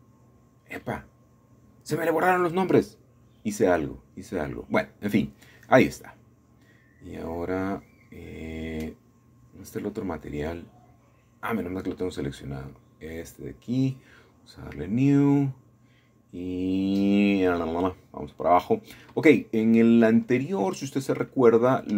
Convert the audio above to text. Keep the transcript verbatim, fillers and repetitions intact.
¡Epa! Se me le borraron los nombres. Hice algo, hice algo. Bueno, en fin, ahí está. Y ahora, eh, ¿dónde está el otro material? Ah, menos mal que lo tengo seleccionado. Este de aquí, vamos a darle New. Y vamos para abajo. Ok, en el anterior, si usted se recuerda,